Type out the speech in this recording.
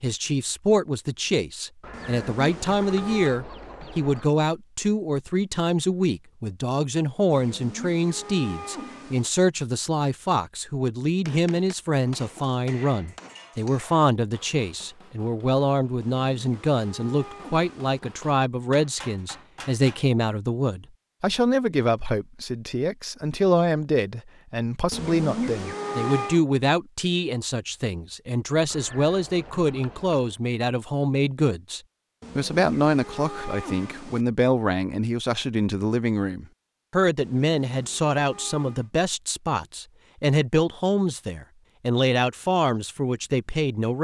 His chief sport was the chase, and at the right time of the year, he would go out 2 or 3 times a week with dogs and horns and trained steeds in search of the sly fox who would lead him and his friends a fine run. They were fond of the chase and were well armed with knives and guns and looked quite like a tribe of redskins as they came out of the wood. "I shall never give up hope," said T. X., "until I am dead, and possibly not then." They would do without tea and such things, and dress as well as they could in clothes made out of homemade goods. It was about 9 o'clock, I think, when the bell rang and he was ushered into the living room. Heard that men had sought out some of the best spots and had built homes there and laid out farms for which they paid no rent.